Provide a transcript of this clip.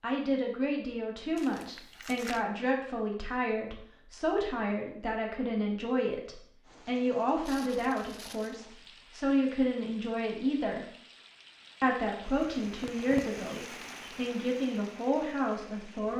I did a great deal too much and got dreadfully tired, so tired that I couldn't enjoy it. And you all found it out, of course, so you couldn't enjoy it either. I had that quilting 2 years ago, and giving the whole house a thorough